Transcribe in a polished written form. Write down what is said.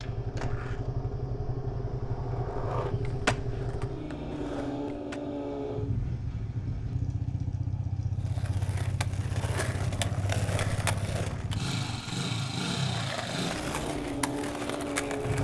(no speech)